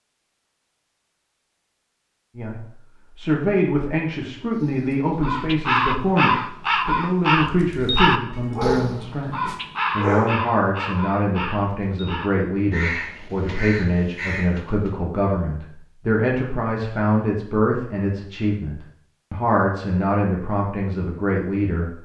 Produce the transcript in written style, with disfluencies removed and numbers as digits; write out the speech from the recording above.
Surveyed with anxious scrutiny the open spaces before me, but no living creature appeared upon the barren strand. In their own hearts, and not in the promptings of a great leader or the patronage of an equivocal government, their enterprise found its birth and its achievement. Hearts, and not in the promptings of a great leader